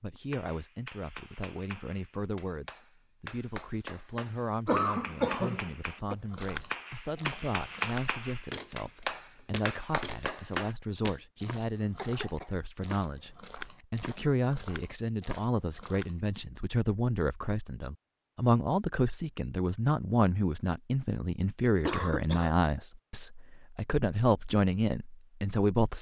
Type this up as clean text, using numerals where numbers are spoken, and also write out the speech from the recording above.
But here I was interrupted without waiting for any further words. The beautiful creature flung her arms around me and clung to me with a fond embrace. A sudden thought now suggested itself, and I caught at it as a last resort. She had an insatiable thirst for knowledge, and her curiosity extended to all of those great inventions which are the wonder of Christendom. Among all the Kosekin, there was not one who was not infinitely inferior to her in my eyes. I could not help joining in, and so we both